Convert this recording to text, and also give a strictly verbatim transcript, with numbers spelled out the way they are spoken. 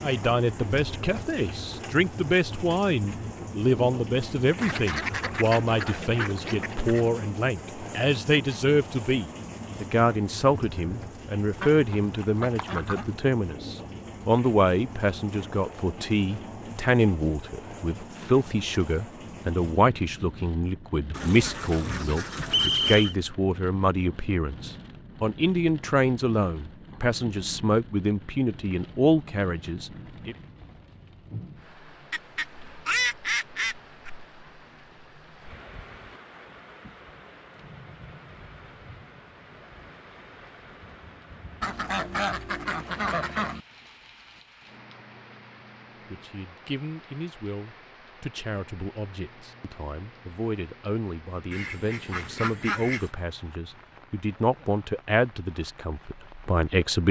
I dine at the best cafes, drink the best wine, live on the best of everything, while my defamers get poor and lank, as they deserve to be. The guard insulted him and referred him to the management at the terminus. On the way, passengers got for tea tannin water with filthy sugar and a whitish-looking liquid mist called milk, which gave this water a muddy appearance. On Indian trains alone, passengers smoke with impunity in all carriages. It which he had given in his will to charitable objects, time avoided only by the intervention of some of the older passengers who did not want to add to the discomfort by an exhibition